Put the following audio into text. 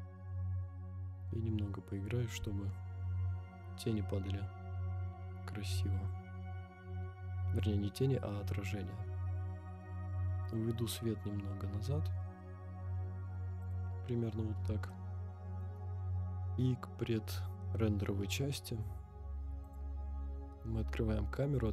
И немного поиграю, чтобы тени падали красиво. Вернее, не тени, а отражения. Уведу свет немного назад. Примерно вот так. И к предрендеровой части мы открываем камеру.